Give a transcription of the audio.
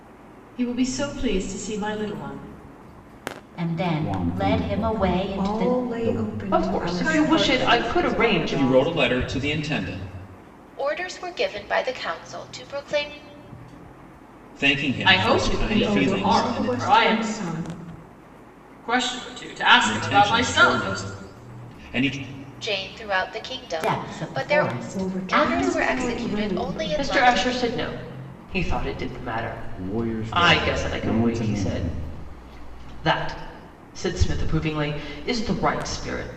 He will be so pleased to see my little one. And then led him away into the... Of course, if you wish it, I could arrange. He wrote a letter to the intendant. Orders were given by the council to proclaim... Thanking him for his kind feelings and his... I am son. Question or two to ask him about my son. And he... Jane throughout the kingdom, but their orders were executed only in Mr. Escher said no. He thought it didn't matter. I guess that I can wait, he said. That, said Smith approvingly, is the right spirit.